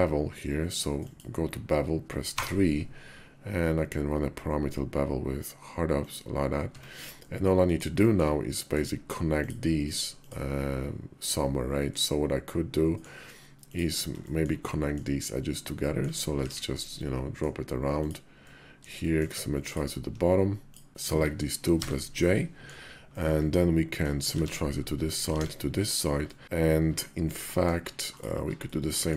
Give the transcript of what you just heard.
bevel here. So go to bevel, press 3, and I can run a parameter bevel with hard ups, allow that. And all I need to do now is basically connect these somewhere, right? So what I could do is maybe connect these edges together. So let's just, you know, drop it around here, symmetrize to the bottom, select these two, press J, and then we can symmetrize it to this side, and in fact we could do the same